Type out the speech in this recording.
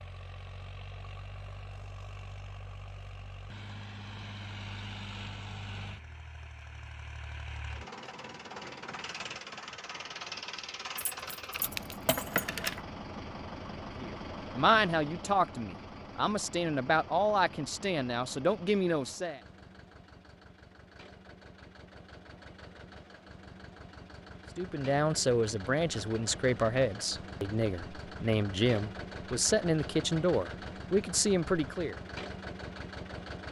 Mind how you talk to me. I'm a-standing about all I can stand now, so don't give me no sass. Stooping down so as the branches wouldn't scrape our heads, a nigger, named Jim, was sitting in the kitchen door. We could see him pretty clear.